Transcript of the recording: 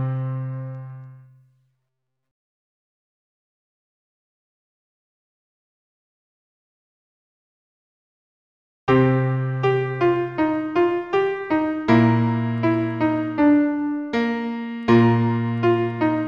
(no speech)